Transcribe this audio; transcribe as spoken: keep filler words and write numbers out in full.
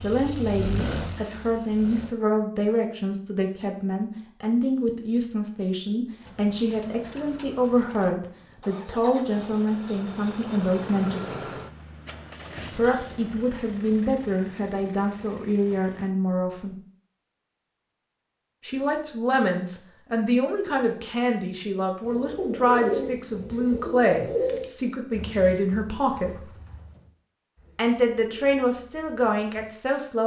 The landlady had heard them give several directions to the cabman, ending with Euston Station, and she had accidentally overheard the tall gentleman saying something about Manchester. Perhaps it would have been better had I done so earlier and more often. She liked lemons, and the only kind of candy she loved were little dried sticks of blue clay, secretly carried in her pocket. And that the train was still going at so slow